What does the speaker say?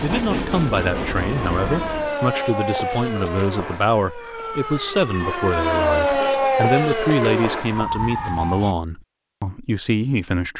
They did not come by that train, however. Much to the disappointment of those at the Bower, it was 7 before they arrived, and then the 3 ladies came out to meet them on the lawn. "You see," he finished